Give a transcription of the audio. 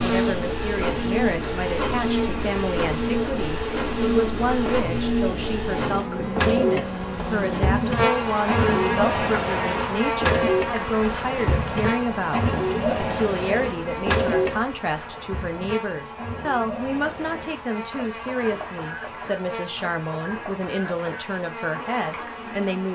whatever mysterious merit might attach to family antiquity, it was one which, though she herself could claim it, her adaptable, wandering, self-preserving nature had grown tired of caring about, a peculiarity that made her a contrast to her neighbors. "Well, we must not take them too seriously," said Mrs. Charmon, with an indolent turn of her head, and they moved